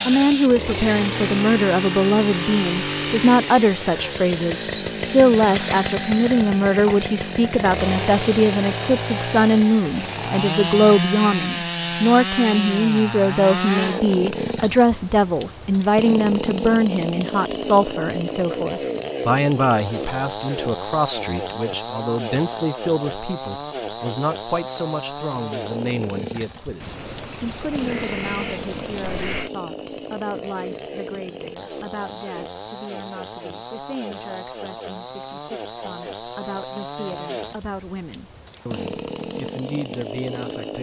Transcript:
A man who is preparing for the murder of a beloved being does not utter such phrases. Still less, after committing the murder, would he speak about the necessity of an eclipse of sun and moon, and of the globe yawning. Nor can he, Negro though he may be, address devils, inviting them to burn him in hot sulphur, and so forth. By and by he passed into a cross street, which, although densely filled with people, was not quite so much thronged as the main one he had quitted. In putting into the mouth of his hero these thoughts, about life, the grave digger, about death, to be or not to be, the same which are expressed in his 66th sonnet, about the theatre, about women. If indeed there be an affectation